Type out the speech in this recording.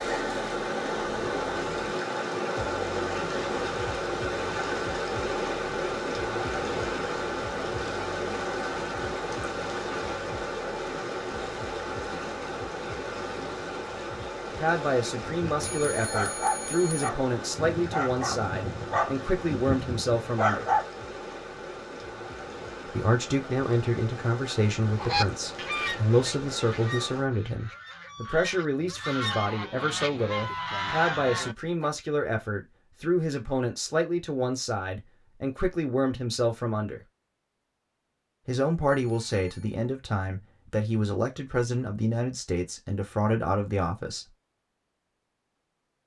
Had by a supreme muscular effort, threw his opponent slightly to one side, and quickly wormed himself from under. The Archduke now entered into conversation with the prince, and most of the circle who surrounded him. The pressure released from his body ever so little, had by a supreme muscular effort, threw his opponent slightly to one side, and quickly wormed himself from under. His own party will say to the end of time that he was elected President of the United States and defrauded out of the office.